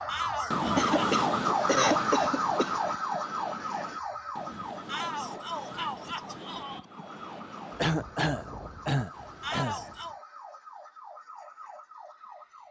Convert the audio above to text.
(no speech)